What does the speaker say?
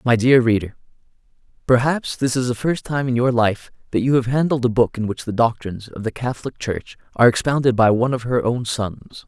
My dear reader, perhaps this is the first time in your life that you have handled a book in which the doctrines of the Catholic Church are expounded by one of her own sons.